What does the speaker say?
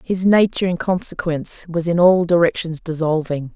His nature in consequence was in all directions dissolving.